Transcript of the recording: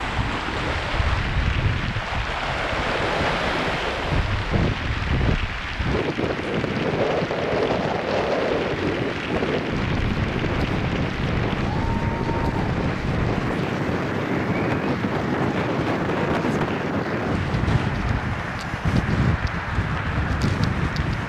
(no speech)